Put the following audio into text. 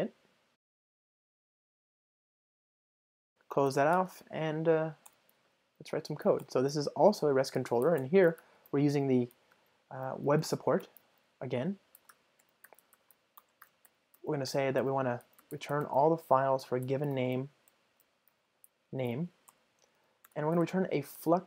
Close that off, and let's write some code. So this is also a REST controller, and here we're using the web support again. We're going to say that we want to return all the files for a given name, and we're going to return a Flux